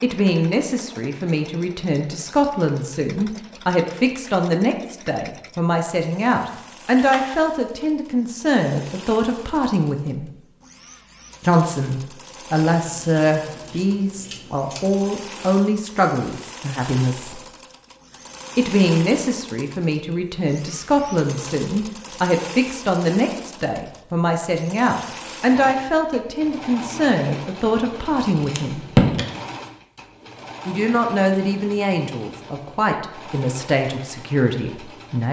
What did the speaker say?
It being necessary for me to return to Scotland soon, I had fixed on the next day for my setting out, and I felt a tender concern at the thought of parting with him. Johnson. Alas, sir, these are all only struggles for happiness. It being necessary for me to return to Scotland soon, I had fixed on the next day for my setting out, and I felt a tender concern at the thought of parting with him. You do not know that even the angels are quite in a state of security. Nay,